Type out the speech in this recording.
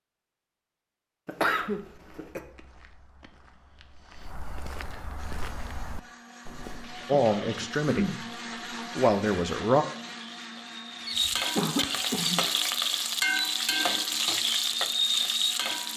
Long extremity. While there was a rock.